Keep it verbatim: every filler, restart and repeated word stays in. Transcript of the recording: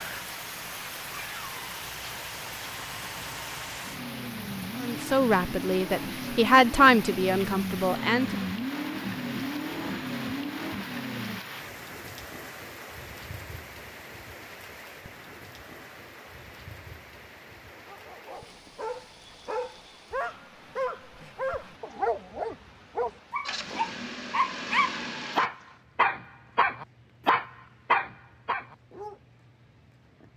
So rapidly that he had time to be uncomfortable and to